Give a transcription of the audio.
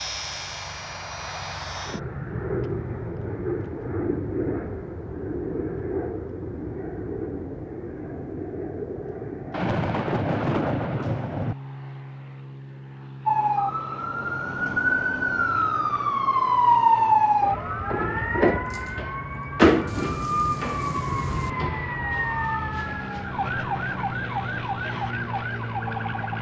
(no speech)